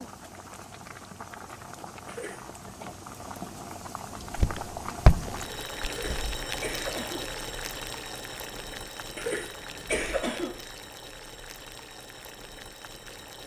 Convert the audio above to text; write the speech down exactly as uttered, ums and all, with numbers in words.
(no speech)